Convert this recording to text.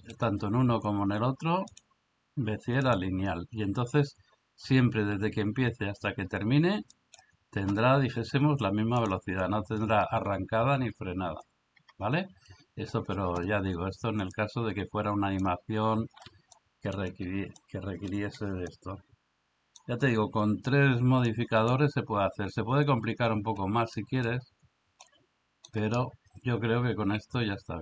tanto en uno como en el otro, BC era lineal. Y entonces, siempre desde que empiece hasta que termine, tendrá, dijésemos, la misma velocidad. No tendrá arrancada ni frenada. ¿Vale? Esto, pero ya digo, esto en el caso de que fuera una animación que requiriese de esto. Ya te digo, con 3 modificadores se puede hacer. Se puede complicar un poco más si quieres, pero yo creo que con esto ya está bien.